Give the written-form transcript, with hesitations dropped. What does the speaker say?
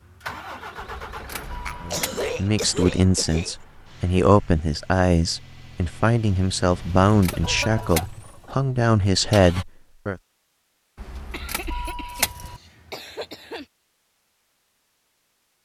mixed with incense, and he opened his eyes, and finding himself bound and shackled, hung down his head.